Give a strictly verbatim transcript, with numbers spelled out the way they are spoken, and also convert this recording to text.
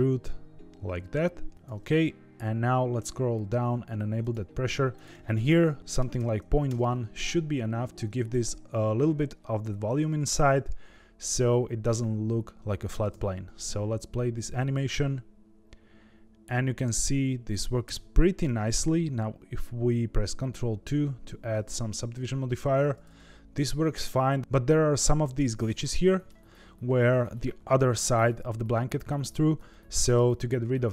root like that. Okay, and now let's scroll down and enable that pressure, and here something like zero point one should be enough to give this a little bit of the volume inside, so it doesn't look like a flat plane. So let's play this animation, and you can see this works pretty nicely. Now if we press control two to add some subdivision modifier, this works fine, but there are some of these glitches here where the other side of the blanket comes through. So to get rid of